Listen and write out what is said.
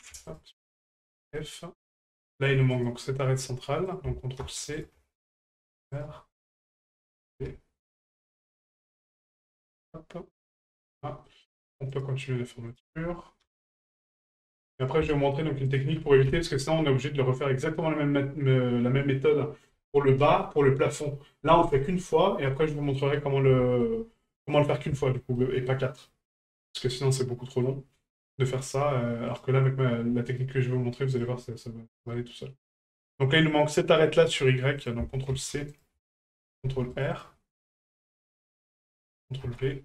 F. Là, il nous manque donc cette arête centrale. Donc, CTRL-C, R, B. Hop. Ah. On peut continuer la fermeture. Et après, je vais vous montrer donc une technique pour éviter, parce que sinon, on est obligé de le refaire exactement la même méthode pour le bas, pour le plafond. Là, on le fait qu'une fois, et après, je vous montrerai comment le faire qu'une fois, du coup, et pas 4. Parce que sinon, c'est beaucoup trop long de faire ça, alors que là, avec la technique que je vais vous montrer, vous allez voir, ça va aller tout seul. Donc là, il nous manque cette arête-là sur Y, donc CTRL-C, CTRL-R, CTRL-V,